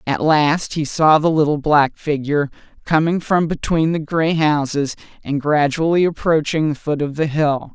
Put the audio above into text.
At last he saw the little black figure coming from between the gray houses and gradually approaching the foot of the hill.